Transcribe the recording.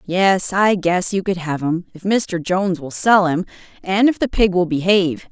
Yes, I guess you could have him, if Mr. Jones will sell him, and if the pig will behave.